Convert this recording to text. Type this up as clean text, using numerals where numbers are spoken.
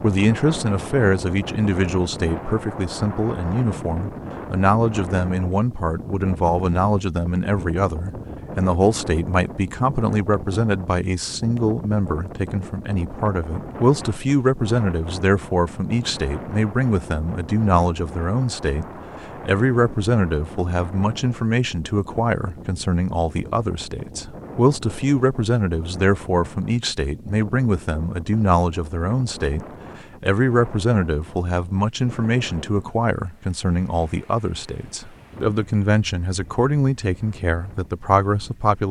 Were the interests and affairs of each individual state perfectly simple and uniform, a knowledge of them in one part would involve a knowledge of them in every other, and the whole state might be competently represented by a single member taken from any part of it, whilst a few representatives therefore from each state may bring with them a due knowledge of their own state. Every representative will have much information to acquire concerning all the other states. Whilst a few representatives therefore from each state may bring with them a due knowledge of their own state, every representative will have much information to acquire concerning all the other states. Of the Convention has accordingly taken care that the progress of population